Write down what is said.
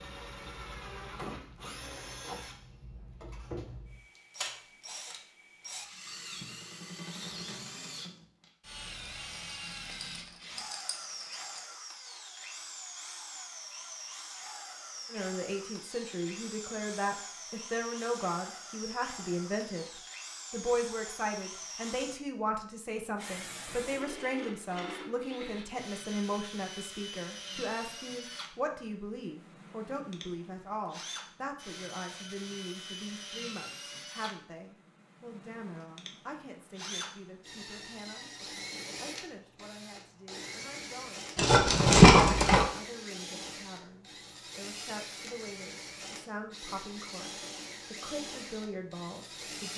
In the 18th century, he declared that if there were no God, he would have to be invented. The boys were excited, and they too wanted to say something, but they restrained themselves, looking with intentness and emotion at the speaker, who asked you, "What do you believe? Or don't you believe at all? That's what your eyes have been meaning for these 3 months, haven't they?" "Well, damn it all. I can't stay here to be the tutor, can I? I finished what I had to do, and I'm going." Other rings at the tavern. There were shouts to the waiters, the sound of popping corks, the clink of billiard balls, the